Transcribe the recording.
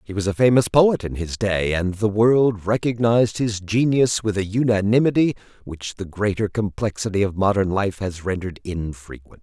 He was a famous poet in his day, and the world recognized his genius with a unanimity which the greater complexity of modern life has rendered infrequent.